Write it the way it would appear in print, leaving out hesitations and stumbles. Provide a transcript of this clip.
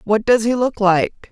What does he look like?